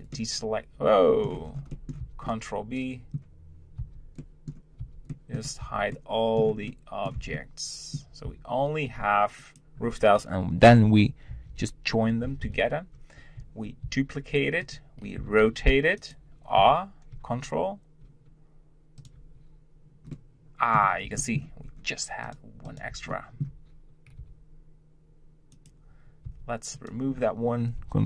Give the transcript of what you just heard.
deselect. Oh, Control B. Just hide all the objects. So we only have roof tiles, and then we just join them together. We duplicate it, we rotate it, Control. You can see we just had one extra. Let's remove that one.